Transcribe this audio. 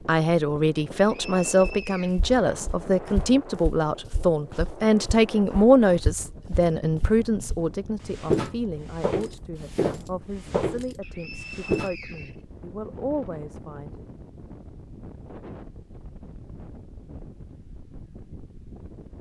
I had already felt myself becoming jealous of the contemptible lout Thorncliffe, and taking more notice than in prudence or dignity of feeling I ought to have of his silly attempts to provoke me. You will always find